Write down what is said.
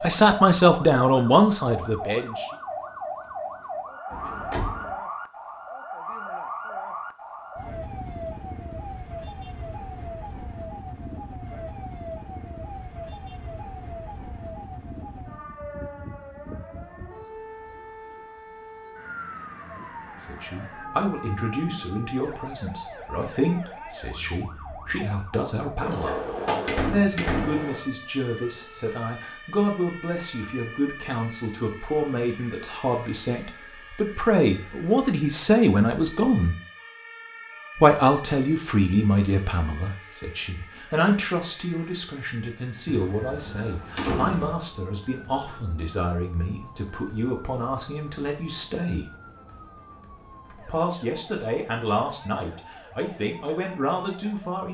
I sat myself down on one side of the bed and said she, I will introduce her into your presence, for I think, says she outdoes our power. There's my good Mrs. Jervis, said I, God will bless you for your good counsel to a poor maiden that's hard beset. But pray, what did he say when I was gone? Why, I'll tell you freely, my dear Pamela, said she, and I trust to your discretion to conceal what I say. My master has been often desiring me to put you upon asking him to let you stay. Past yesterday and last night, I think I went rather too far